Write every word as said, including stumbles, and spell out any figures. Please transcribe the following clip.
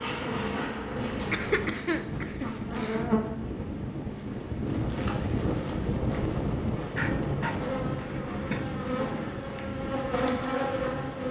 (no speech)